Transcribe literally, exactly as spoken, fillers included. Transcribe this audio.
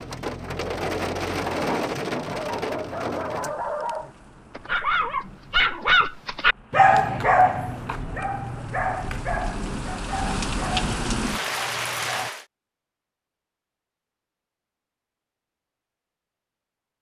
(no speech)